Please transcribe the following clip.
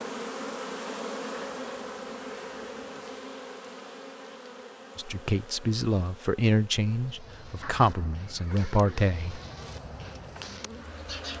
Mr. Catesby's love for interchange of compliments and repartee